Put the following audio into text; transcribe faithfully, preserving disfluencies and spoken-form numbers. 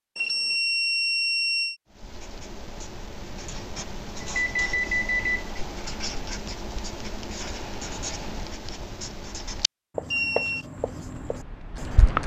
(no speech)